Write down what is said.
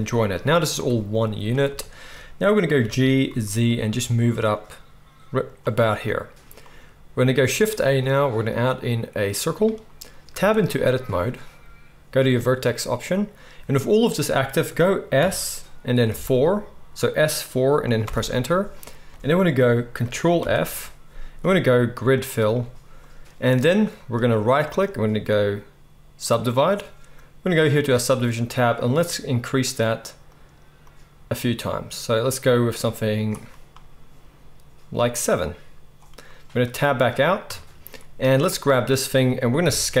join it. Now this is all one unit. Now we're going to go G, Z, and just move it up about here. We're going to go Shift A now. We're going to add in a circle, tab into edit mode, go to your vertex option, and with all of this active, go S and then 4. So S4 and then press enter. And then we're going to go Control F. We're going to go grid fill. And then we're going to right click. We're going to go subdivide. We're going to go here to our subdivision tab and let's increase that a few times. So let's go with something like 7. I'm going to tab back out and let's grab this thing and we're going to scale